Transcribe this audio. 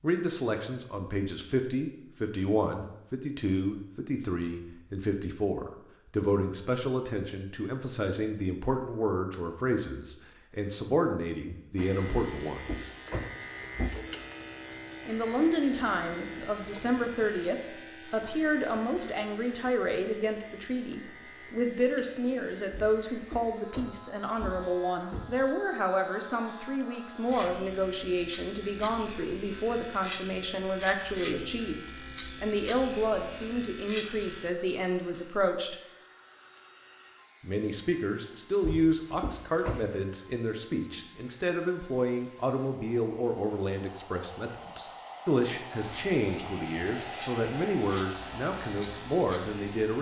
Read the selections on pages 50, 51, 52, 53, and 54, devoting special attention to emphasizing the important words or phrases and subordinating the unimportant ones. In the London Times of December 30th appeared a most angry tirade against the treaty, with bitter sneers at those who called the peace an honorable one. There were, however, some 3 weeks more of negotiation to be gone through before the consummation was actually achieved, and the ill blood seemed to increase as the end was approached. Many speakers still use ox cart methods in their speech instead of employing automobile or overland express methods. English has changed with the years so that many words now connote more than they did originally.